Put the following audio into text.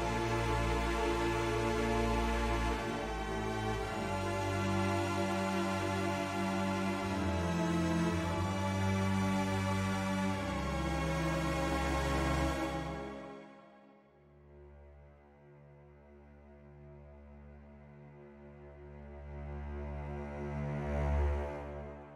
(no speech)